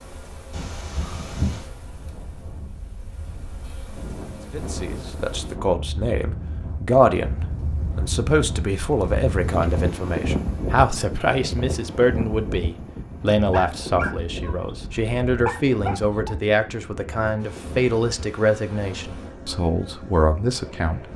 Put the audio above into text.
Sphinxes, that's the god's name. Guardian. And supposed to be full of every kind of information. How surprised Mrs. Burden would be. Lena laughed softly as she rose. She handed her feelings over to the actors with a kind of fatalistic resignation. Souls were on this account